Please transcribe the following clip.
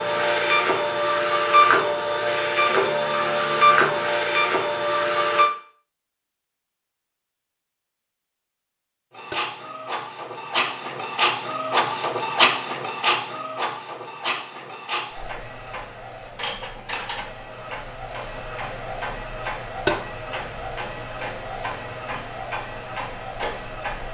(no speech)